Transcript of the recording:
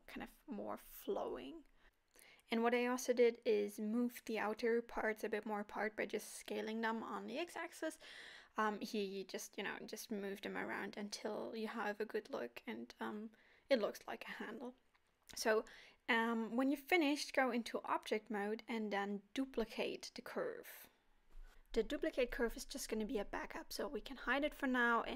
kind of more flowing. And what I also did is move the outer parts a bit more apart by just scaling them on the x-axis. Here you just move them around until you have a good look, and it looks like a handle. So when you're finished, go into object mode and then duplicate the curve. The duplicate curve is just going to be a backup, so we can hide it for now.